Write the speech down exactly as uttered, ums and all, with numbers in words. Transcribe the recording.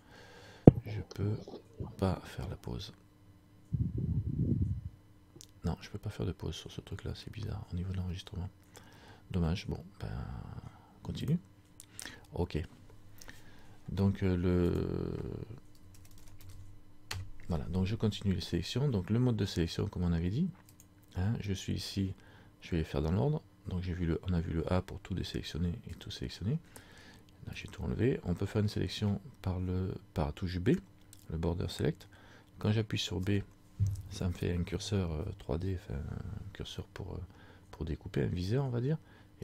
Je peux pas faire la pause. Non, je peux pas faire de pause sur ce truc là, c'est bizarre au niveau de l'enregistrement. Dommage, bon, ben, continue. Ok. Donc euh, le... Voilà, donc je continue les sélections. Donc le mode de sélection, comme on avait dit, hein, je suis ici, je vais les faire dans l'ordre. Donc j'ai vu le, on a vu le A pour tout désélectionner et tout sélectionner. Là j'ai tout enlevé. On peut faire une sélection par le par la touche B, le border select. Quand j'appuie sur B, ça me fait un curseur euh, trois D, enfin un curseur pour, euh, pour découper, un viseur on va dire.